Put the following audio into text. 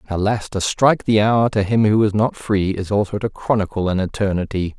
Alas, to strike the hour to him who is not free is also to chronicle an eternity.